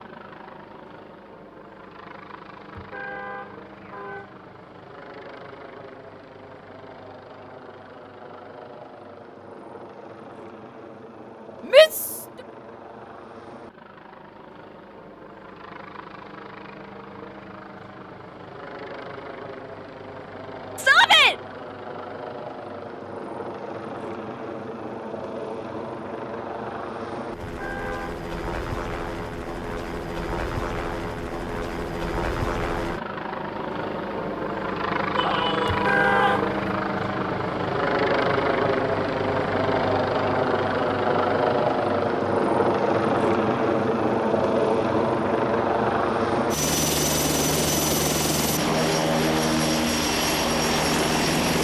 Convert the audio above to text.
Mist! Stop it!